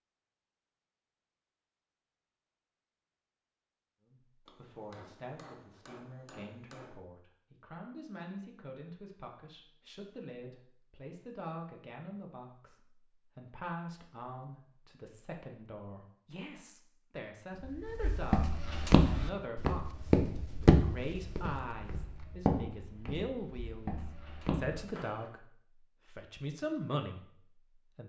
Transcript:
Before he started, the steamer came to a port. He crammed as many as he could into his pocket, shut the lid, placed the dog again on the box, and passed on to the second door. Yes, there sat another dog in another box, with great eyes as big as mill wheels. He said to the dog, "Fetch me some money."